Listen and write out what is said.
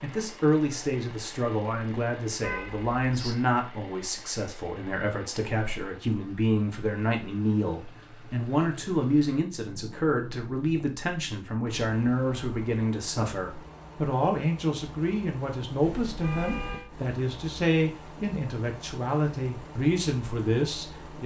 At this early stage of the struggle, I am glad to say, the Lions were not always successful in their efforts to capture a human being for their nightly meal, and 1 or 2 amusing incidents occurred to relieve the tension from which our nerves were beginning to suffer. But all angels agree in what is noblest in them, that is to say, in intellectuality. Reason for this